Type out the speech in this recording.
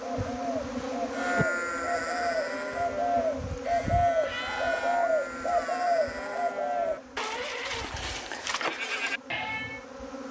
(no speech)